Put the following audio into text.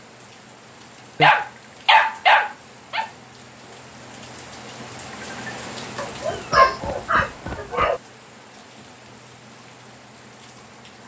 (no speech)